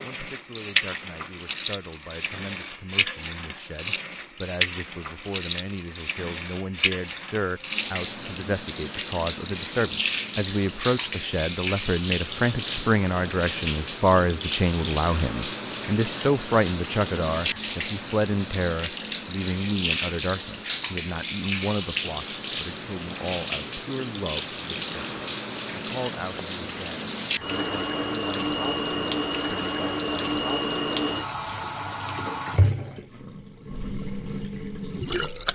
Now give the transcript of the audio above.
One particularly dark night, we were startled by a tremendous commotion in the shed, but as this was before the man-eaters were killed, no one dared stir out to investigate the cause of the disturbance. As we approached the shed, the leopard made a frantic spring in our direction as far as the chain would allow him, and this so frightened the Chukadar that he fled in terror, leaving me in utter darkness. He had not eaten one of the flocks, but had killed them all out of pure love for this shepherd. I called out as he was dead.